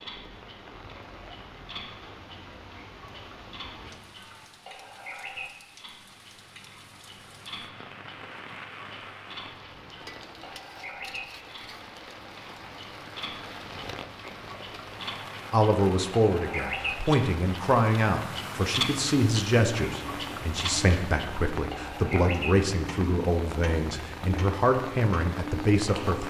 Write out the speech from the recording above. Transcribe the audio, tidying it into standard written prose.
Oliver was forward again, pointing and crying out, for she could see his gestures, and she sank back quickly, the blood racing through her old veins, and her heart hammering at the base of her